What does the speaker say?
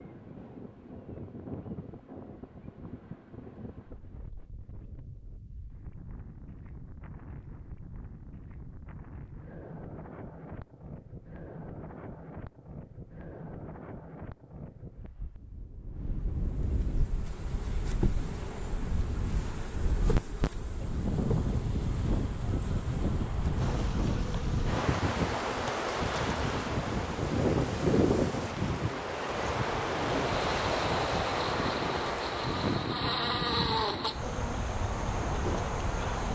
(no speech)